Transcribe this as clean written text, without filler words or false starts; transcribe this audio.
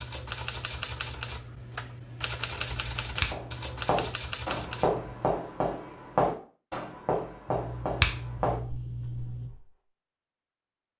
(no speech)